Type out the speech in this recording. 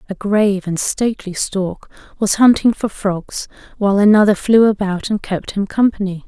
A grave and stately stork was hunting for frogs, while another flew about and kept him company.